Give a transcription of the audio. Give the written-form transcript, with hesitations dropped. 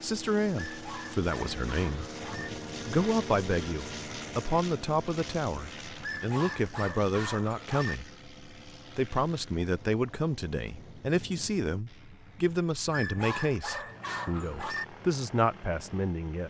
Sister Anne, for that was her name, go up, I beg you, upon the top of the tower, and look if my brothers are not coming. They promised me that they would come today, and if you see them, give them a sign to make haste. No, this is not past mending yet.